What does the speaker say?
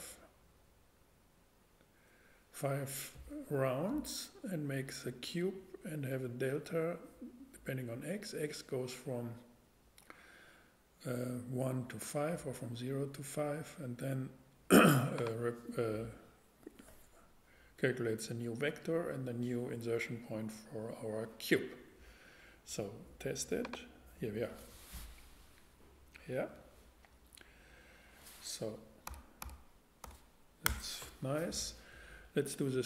rounds and makes a cube and have a delta depending on x. X goes from 1 to 5 or from 0 to 5, and then calculates a new vector and a new insertion point for our cube. So test it. Here we are. Yeah. So that's nice. Let's do the